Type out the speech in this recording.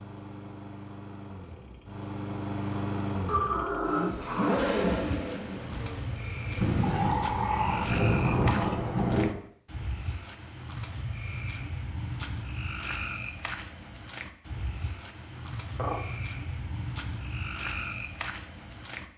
(no speech)